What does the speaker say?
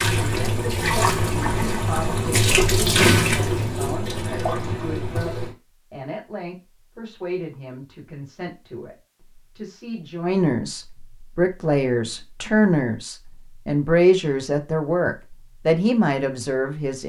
And at length persuaded him to consent to it. To see joiners, bricklayers, turners, and braziers at their work, that he might observe his